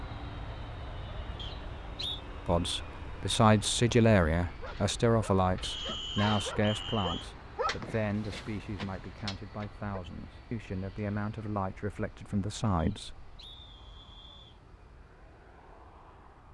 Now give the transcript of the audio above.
Pods, besides Sigillaria, are sterophilites, now scarce plants, but then the species might be counted by thousands, of the amount of light reflected from the sides.